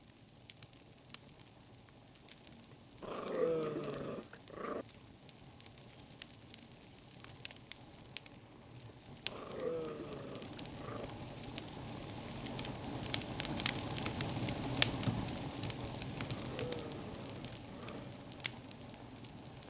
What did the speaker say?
(no speech)